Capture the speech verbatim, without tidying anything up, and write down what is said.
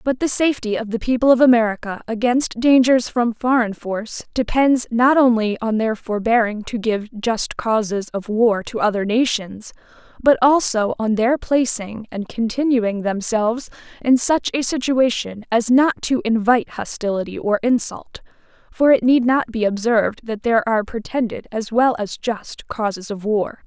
But the safety of the people of America against dangers from foreign force depends not only on their forbearing to give just causes of war to other nations, but also on their placing and continuing themselves in such a situation as not to invite hostility or insult. For it need not be observed that there are pretended as well as just causes of war.